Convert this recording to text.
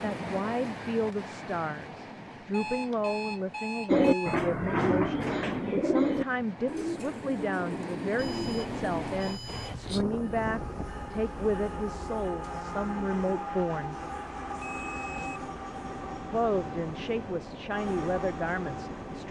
That wide field of stars, drooping low and lifting away with rhythmic motion, would sometime dip swiftly down to the very sea itself and, swinging back, take with it his soul to some remote bourne. Clothed in shapeless, shiny leather garments,